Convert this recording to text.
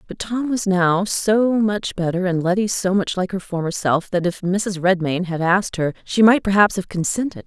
But Tom was now so much better and Letty so much like her former self that if Mrs. Redmain had asked her, she might perhaps have consented.